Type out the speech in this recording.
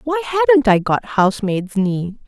Why hadn't I got housemaid's knee?